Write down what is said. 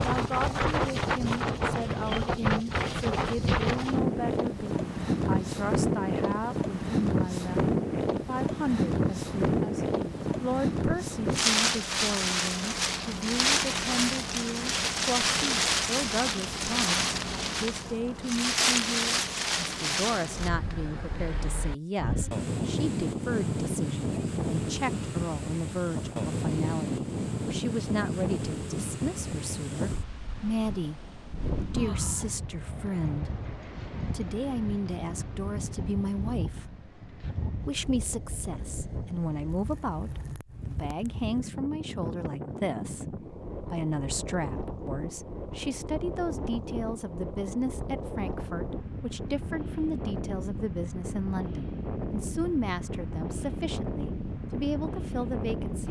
"Our God be with him," said our King, "so it will no better be. I trust I have within my left 500 as good as he." Lord Percy drew his bow in to view the tender dew. Quoth he, "Earl Douglas promised this day to meet me here." Doris, not being prepared to say yes, she deferred decision and checked Earl on the verge of a finality, for she was not ready to dismiss her suitor. "Maddie, dear sister friend, today I mean to ask Doris to be my wife. Wish me success, and when I move about, the bag hangs from my shoulder like this, by another strap, of course." She studied those details of the business at Frankfurt which differed from the details of the business in London, and soon mastered them sufficiently to be able to fill the vacancy